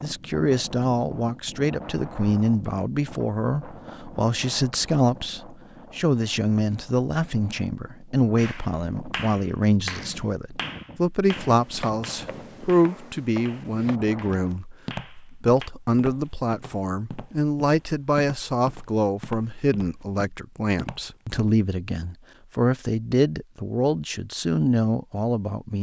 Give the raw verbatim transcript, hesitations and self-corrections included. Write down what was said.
This curious doll walked straight up to the Queen and bowed before her, while she said, "Scollops, show this young man to the laughing chamber, and wait upon him while he arranges his toilet." Flippityflop's house proved to be one big room, built under the platform, and lighted by a soft glow from hidden electric lamps. To leave it again, for if they did the world should soon know all about me